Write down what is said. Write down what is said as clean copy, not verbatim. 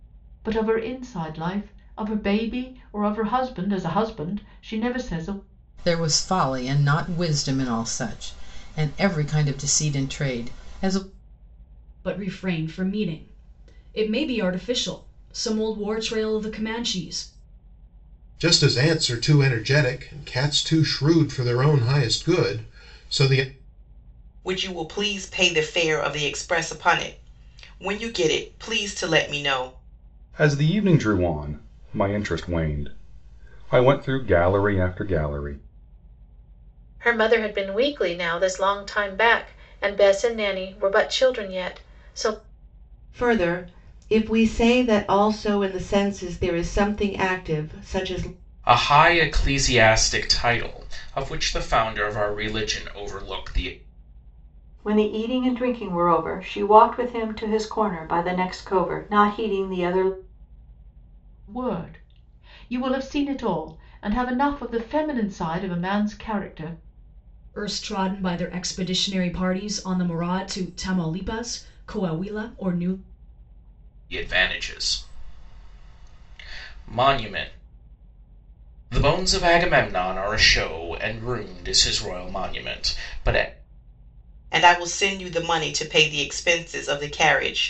But of her inside life, of her baby, or of her husband as a husband, she never says a... There was folly and not wisdom in all such, and every kind of deceit in trade, but refrain from meeting. It may be artificial, some old war trail of the Comanches. Just as ants are too energetic and cats too shrewd for their own highest good, so the... Which you will please pay the fare of the express upon it. When you get it, please to let me know. As the evening drew on, my interest waned. I went through gallery after gallery. Her mother had been weakly now this long time back, and Bess and Nanny were but children yet, so... Further, if we say that also in the senses there is something active, such as a high ecclesiastic title, of which the founder of our religion overlooked the... When the eating and drinking were over, she walked with him to his corner by the next covert, not heeding the other word. You will have seen it all, and have enough of the feminine side of a man's character. Erst trodden by their expeditionary parties on the Murad to Tamaulipas, Coahuila, or New... The advantages. Monument. The bones of Agamemnon are a show, and ruined is his royal monument, but... And I will send you the money to pay the expenses of the carriage.